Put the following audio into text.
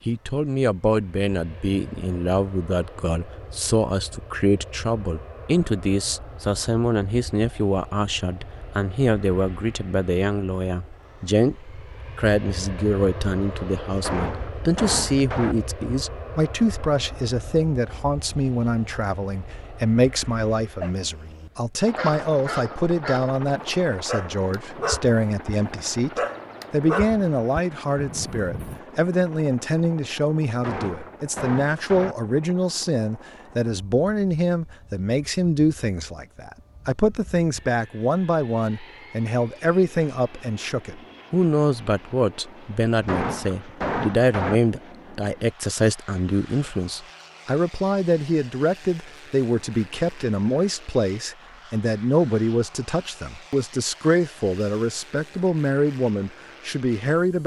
He told me about Bernard being in love with that girl so as to create trouble. Into this, Sir Simon and his nephew were ushered, and here they were greeted by the young lawyer. "Jane," cried Mrs. Gilroy, turning to the housemaid, "don't you see who it is?" "My toothbrush is a thing that haunts me when I'm traveling and makes my life a misery." "I'll take my oath I put it down on that chair," said George, staring at the empty seat. They began in a light-hearted spirit, evidently intending to show me how to do it. It's the natural, original sin that is born in him that makes him do things like that. I put the things back one by one and held everything up and shook it. Who knows but what Bernard might say? Did I remain I exercised undue influence? I replied that he had directed they were to be kept in a moist place and that nobody was to touch them. It was disgraceful that a respectable married woman should be harried about